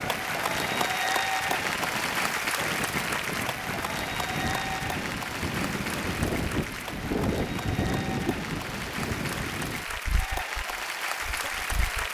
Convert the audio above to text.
(no speech)